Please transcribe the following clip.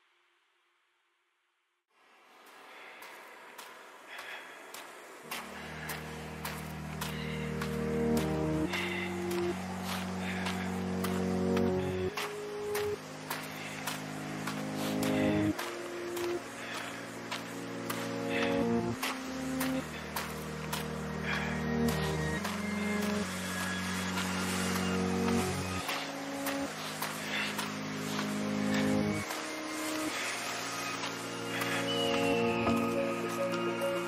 (no speech)